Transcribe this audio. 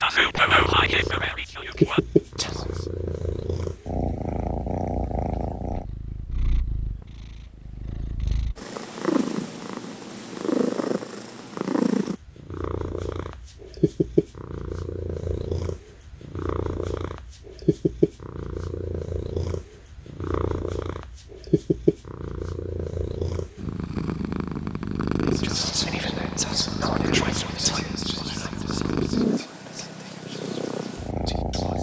(no speech)